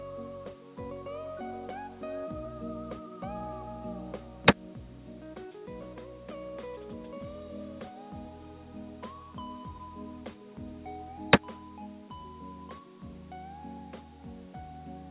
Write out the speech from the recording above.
(no speech)